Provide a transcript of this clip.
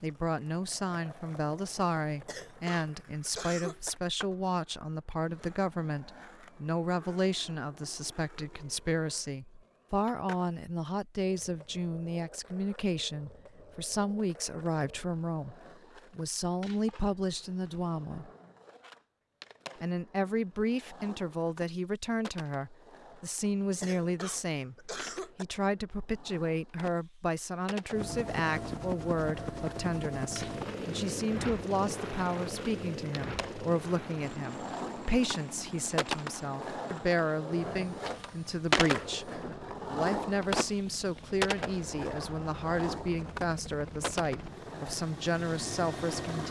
They brought no sign from Baldassare, and, in spite of special watch on the part of the government, no revelation of the suspected conspiracy. Far on in the hot days of June, the excommunication, for some weeks arrived from Rome, was solemnly published in the Duomo. And in every brief interval that he returned to her, the scene was nearly the same. He tried to propitiate her by some unobtrusive act or word of tenderness, and she seemed to have lost the power of speaking to him or of looking at him. "Patience," he said to himself, the bearer leaping into the breach. Life never seems so clear and easy as when the heart is beating faster at the sight of some generous self-risking